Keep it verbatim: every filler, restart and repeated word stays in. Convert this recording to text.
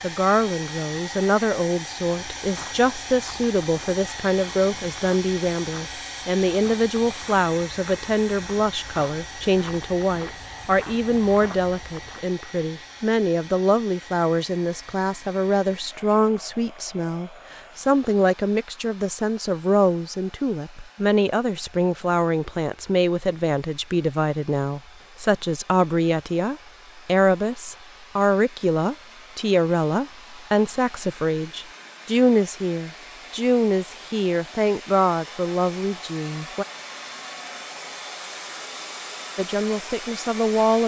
The garland rose, another old sort, is just as suitable for this kind of growth as Dundee Rambler, and the individual flowers, of a tender blush colour changing to white, are even more delicate and pretty. Many of the lovely flowers in this class have a rather strong sweet smell, something like a mixture of the scents of rose and tulip. Many other spring flowering plants may with advantage be divided now, such as Aubrietia, Arabis, Auricula, Tiarella, and Saxifrage. June is here. June is here. Thank God for lovely June. The general thickness of the wall